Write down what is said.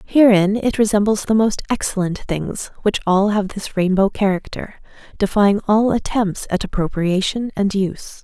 Herein it resembles the most excellent things, which all have this rainbow character, defying all attempts at appropriation and use.